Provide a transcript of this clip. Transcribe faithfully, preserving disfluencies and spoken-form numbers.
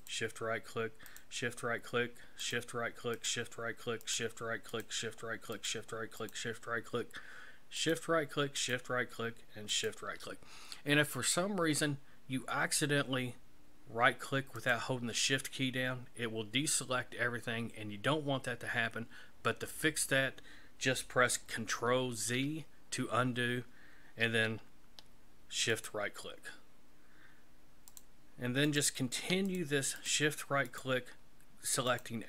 shift right click, shift right click, shift right click, shift right click, shift right click, shift right click, shift right click, shift right click, shift right click, shift right click, and shift right click. And if for some reason you accidentally right click without holding the shift key down, it will deselect everything, and you don't want that to happen. But to fix that, just press control Z to undo, and then shift right click. And then just continue this shift right click, selecting